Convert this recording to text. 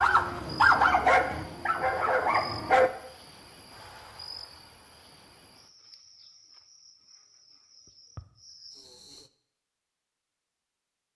(no speech)